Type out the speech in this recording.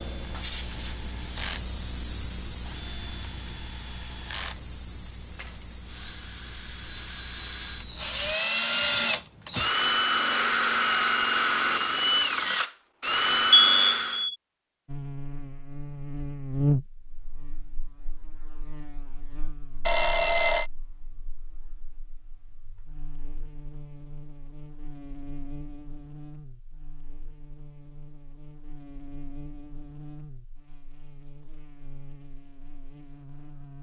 (no speech)